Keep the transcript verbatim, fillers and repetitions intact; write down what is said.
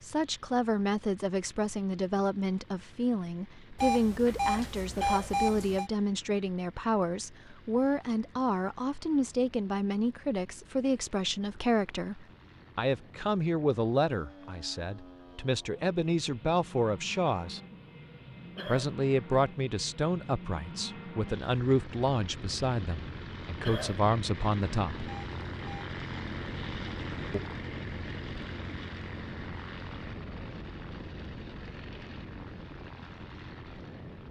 Such clever methods of expressing the development of feeling, giving good actors the possibility of demonstrating their powers, were and are often mistaken by many critics for the expression of character. "I have come here with a letter," I said, "to Mister Ebenezer Balfour of Shaw's." Presently it brought me to stone uprights, with an unroofed lodge beside them, and coats of arms upon the top.